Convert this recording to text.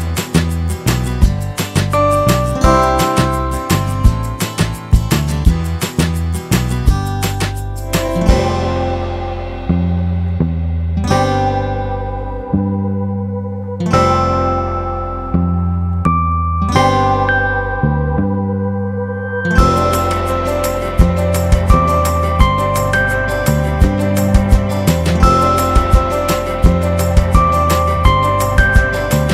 (no speech)